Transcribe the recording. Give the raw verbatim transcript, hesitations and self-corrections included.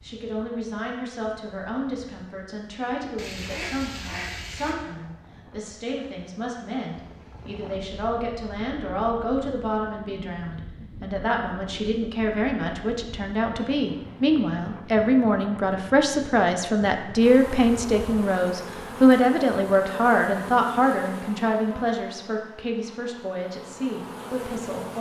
She could only resign herself to her own discomforts and try to believe that somehow, somehow, this state of things must mend. Either they should all get to land or all go to the bottom and be drowned. And at that moment she didn't care very much which it turned out to be. Meanwhile, every morning brought a fresh surprise from that dear, painstaking Rose, who had evidently worked hard and thought harder in contriving pleasures for Katie's first voyage at sea with Thistle.